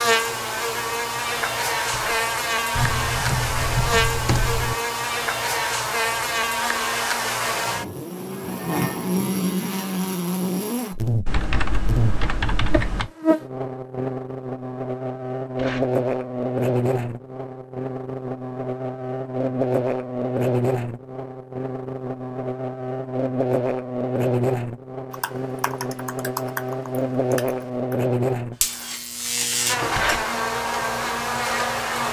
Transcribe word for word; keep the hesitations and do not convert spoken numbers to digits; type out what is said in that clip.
(no speech)